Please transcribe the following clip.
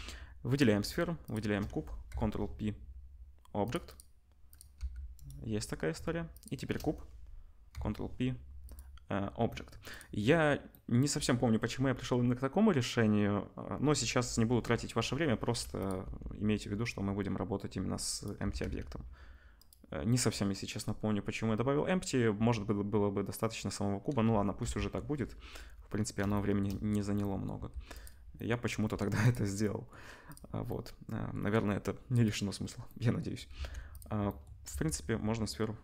Выделяем сферу, выделяем куб, Ctrl-P, Object. Есть такая история. И теперь куб, Ctrl-P, Object. Я не совсем помню, почему я пришел именно к такому решению, но сейчас не буду тратить ваше время, просто имейте в виду, что мы будем работать именно с empty объектом. Не совсем, если честно, помню, почему я добавил empty. Может быть, было бы достаточно самого куба. Ну ладно, пусть уже так будет. В принципе, оно времени не заняло много. Я почему-то тогда это сделал. Вот. Наверное, это не лишено смысла, я надеюсь. В принципе, можно сферу